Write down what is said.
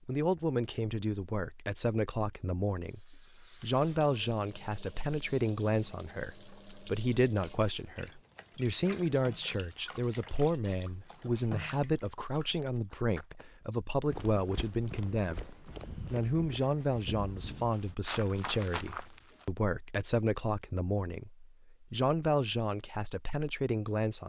When the old woman came to do the work at 7 o'clock in the morning, Jean Valjean cast a penetrating glance on her, but he did not question her. Near St. Médard's church there was a poor man who was in the habit of crouching on the brink of a public well which had been condemned, and on whom Jean Valjean was fond of bestowing charity. The work at 7 o'clock in the morning, Jean Valjean cast a penetrating glance on